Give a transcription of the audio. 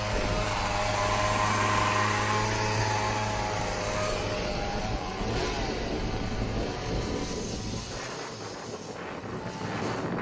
(no speech)